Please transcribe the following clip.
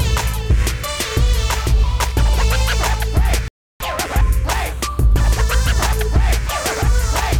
(no speech)